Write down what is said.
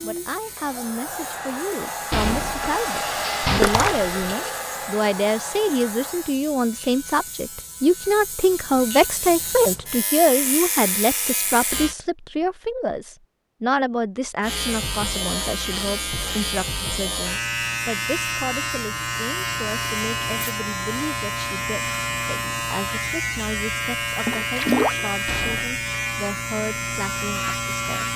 But I have a message for you from Mr. Talbot, the lawyer, you know. Though I dare say he has written to you on the same subject. You cannot think how vexed I felt to hear you had let this property slip through your fingers. Not about this action of Casaubon's, I should hope, interrupted Sir James. But this codicil is framed so as to make everybody believe that she did, said he, as the swift noisy steps of the heavily shod children were heard clattering up the stairs.